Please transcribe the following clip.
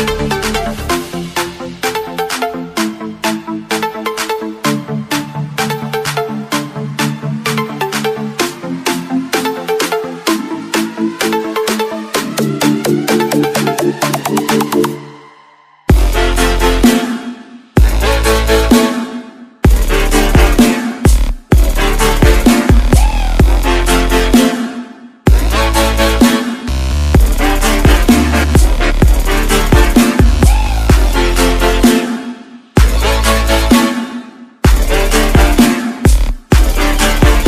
(no speech)